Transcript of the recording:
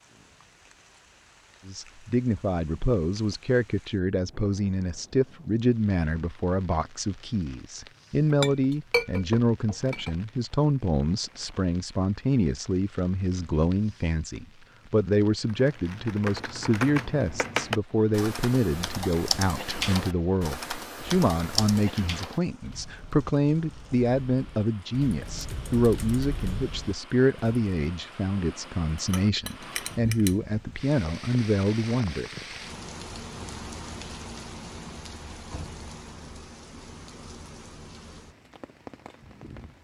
His dignified repose was caricatured as posing in a stiff, rigid manner before a box of keys. In melody and general conception, his tone poems sprang spontaneously from his glowing fancy, but they were subjected to the most severe tests before they were permitted to go out into the world. Schumann, on making his acquaintance, proclaimed the advent of a genius who wrote music in which the spirit of the age found its consummation, and who, at the piano, unveiled wonder.